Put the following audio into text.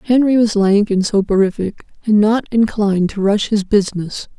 Henry was lank and soporific, and not inclined to rush his business.